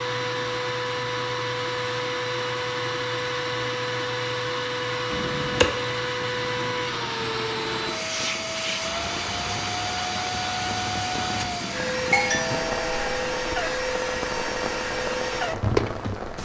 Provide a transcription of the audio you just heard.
(no speech)